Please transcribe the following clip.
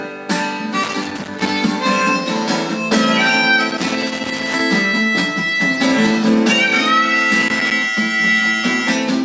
(no speech)